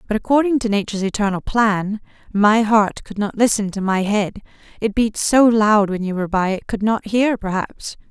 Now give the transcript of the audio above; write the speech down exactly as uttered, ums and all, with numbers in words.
But according to nature's eternal plan, my heart could not listen to my head. It beat so loud when you were by it could not hear, perhaps.